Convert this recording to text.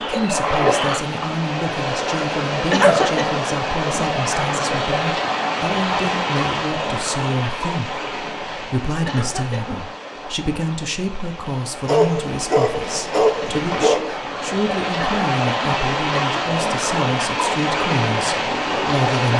Can you suppose there's any onlooking as cheerful and being as cheerful as our poor circumstances would be? I didn't know what to say or think, replied Mr. Abel. She began to shape her course for the notary's office, to which, shrewdly inquiring at Apple, we managed us to solace at street corners, rather than